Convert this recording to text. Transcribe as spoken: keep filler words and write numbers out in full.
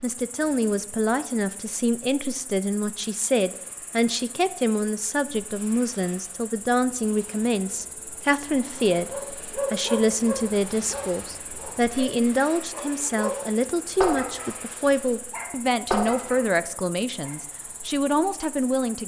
Mister Tilney was polite enough to seem interested in what she said, and she kept him on the subject of muslins till the dancing recommenced. Catherine feared, as she listened to their discourse, that he indulged himself a little too much with the foible. Vent to no further exclamations. She would almost have been willing to